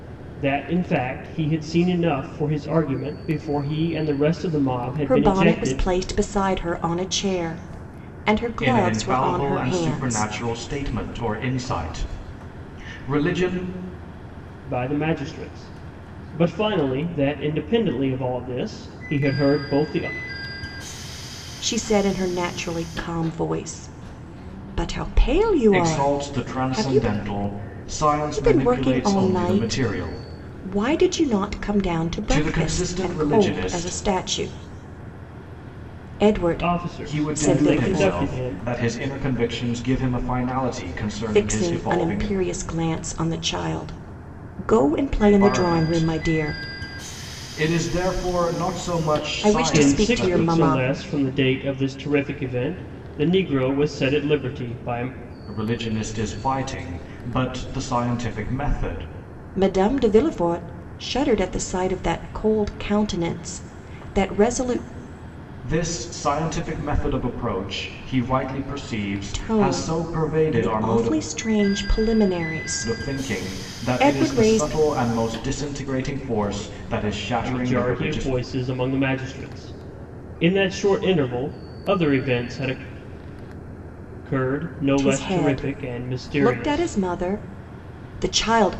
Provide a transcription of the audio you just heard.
that, in fact, he had seen enough for his argument before he and the rest of the mob had been ejected. Her bonnet was placed beside her on a chair, and her gloves were on her hands. In an infallible and supernatural statement or insight. Religion by the magistrates. But finally, that independently of all this, he had heard both the... She said in her naturally calm voice, "But how pale you are! Exalts the transcendental, science manipulates only the material. Why did you not come down to breakfast and cold as a statue?" Edward, he would delude himself that his inner convictions give him a finality concerning his evolving... Fixing an imperious glance on the child. "Go and play in the drawing room, my dear. It is therefore not so much I wish to speak to your mamma." Less from the date of this terrific event, the Negro was set at liberty by him. A religionist is fighting, but the scientific method. Madame de Villefort shuddered at the sight of that cold countenance, that resolute... This scientific method of approach, he rightly perceives, has so pervaded our mode awfully strange preliminaries of thinking that Edward it is the subtle and most disintegrating force that is shattering the majority of voices among the magistrates. In that short interval, other events had occurred, no less terrific and mysterious. Looked at his mother. The child